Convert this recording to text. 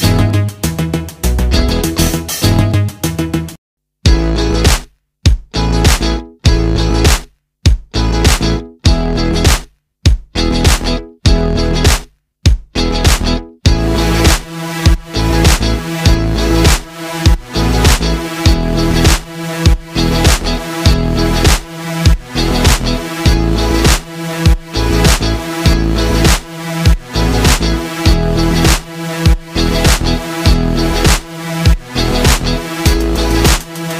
(no speech)